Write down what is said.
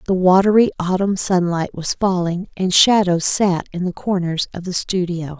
The watery autumn sunlight was falling, and shadows sat in the corners of the studio.